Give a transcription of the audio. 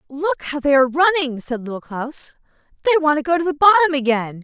"Look how they are running," said Little Klaus. "They want to go to the bottom again."